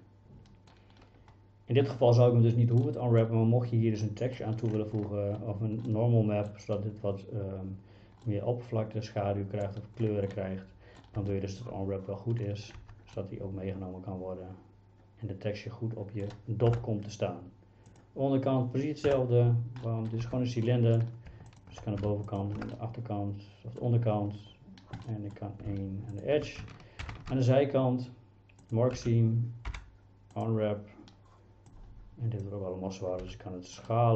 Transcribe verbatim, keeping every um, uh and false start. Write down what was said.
In dit geval zou ik hem dus niet hoeven te unwrappen, maar mocht je hier dus een texture aan toe willen voegen of een normal map, zodat dit wat um, meer oppervlakte, schaduw krijgt of kleuren krijgt, dan wil je dus dat unwrap wel goed is, zodat hij ook meegenomen kan worden en de texture goed op je dop komt te staan. De onderkant precies hetzelfde, bam, dit is gewoon een cilinder, dus ik kan de bovenkant en de achterkant of de onderkant en ik kan één aan de edge, aan de zijkant, mark seam, unwrap. En dit wordt ook allemaal zwart, dus ik kan het schalen.